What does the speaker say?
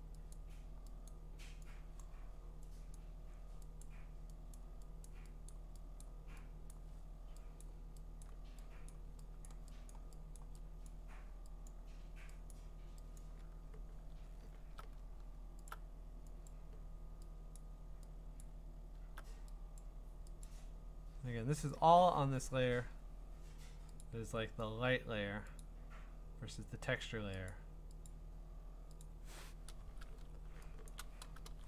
Again, this is all on this layer. There's like the light layer versus the texture layer.